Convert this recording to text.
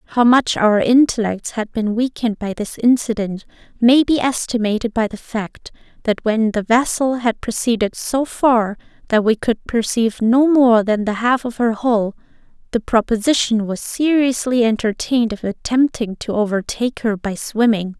How much our intellects had been weakened by this incident may be estimated by the fact that when the vessel had proceeded so far that we could perceive no more than the half of her hull, the proposition was seriously entertained of attempting to overtake her by swimming.